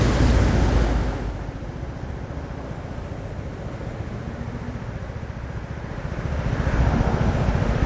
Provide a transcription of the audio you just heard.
(no speech)